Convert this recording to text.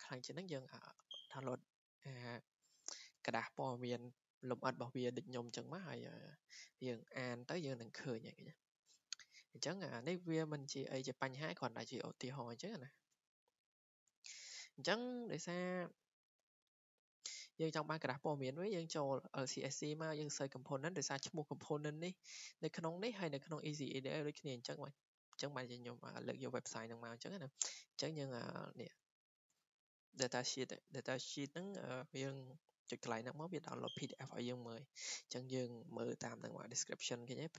ខ្លាំងជាងហ្នឹងយើងdownload กระดาษព័ត៌មានលម្អិតរបស់វាដូចខ្ញុំអញ្ចឹងមកហើយយើងអានទៅយើងនឹងឃើញហ្នឹងអញ្ចឹងនេះវាមិនជាអីជាបញ្ហាគ្រាន់តែជាឧទាហរណ៍អញ្ចឹងណាអញ្ចឹងដោយសារយើងចង់បានกระดาษព័ត៌មានវិញយើងចូល LCSC មកយើង search component ដោយសារឈ្មោះ component នេះនៅក្នុងនេះហើយនៅក្នុង easy editor ដូចគ្នាអញ្ចឹងបាទអញ្ចឹងបាទខ្ញុំលើកយក website ហ្នឹងមកអញ្ចឹងណាអញ្ចឹងយើងនេះ data sheet ហ្នឹងយើងចុចកន្លែងហ្នឹងមកវា download PDF ឲ្យយើងមើលអញ្ចឹងយើងមើលតាមនឹង description គេ